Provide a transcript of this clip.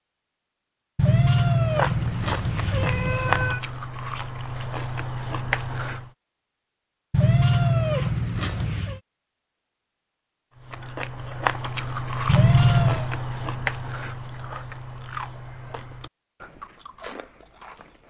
(no speech)